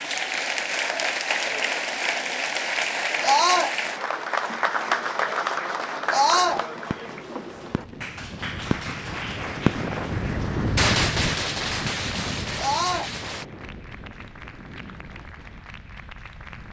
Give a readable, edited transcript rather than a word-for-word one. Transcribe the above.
(no speech)